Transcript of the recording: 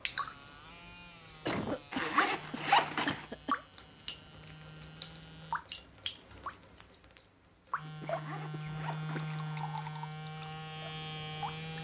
(no speech)